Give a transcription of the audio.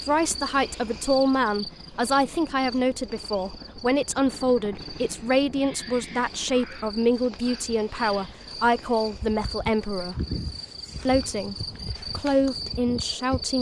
thrice the height of a tall man, as I think I have noted before. When it unfolded, its radiance was that shape of mingled beauty and power I call the Metal Emperor. Floating, clothed in shouting